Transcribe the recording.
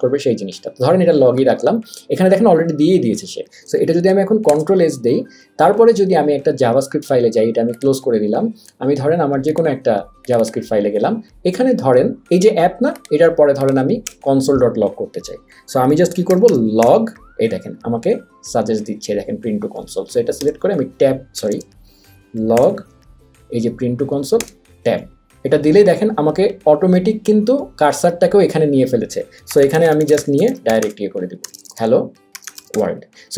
করবে সেই জিনিসটা। ধরেন এটা লগই রাখলাম, এখানে দেখেন অলরেডি দিয়ে দিয়েছে সে। সো এটা যদি আমি এখন Ctrl+S দেই, তারপরে যদি আমি একটা জাভাস্ক্রিপ্ট ফাইলে যাই, এটা আমি ক্লোজ করে দিলাম, আমি ধরেন আমার যে কোনো একটা জাভাস্ক্রিপ্ট ফাইলে গেলাম, এখানে ধরেন এই যে অ্যাপ না, এটার পরে ধরেন আমি console.log করতে চাই। সো আমি জাস্ট কি করব, লগ, এই দেখেন আমাকে সাজেস্ট দিচ্ছে, দেখেন প্রিন্ট টু কনসোল। সো এটা সিলেক্ট করে আমি লগ, এই যে প্রিন্ট টু কনসোল ট্যাব, এটা দিলেই দেখেন আমাকে অটোমেটিক কিন্তু কার্সারটাকেও এখানে নিয়ে ফেলেছে। সো এখানে আমি জাস্ট নিয়ে ডাইরেক্ট করে দেব হ্যালো ওয়ার্ল্ড।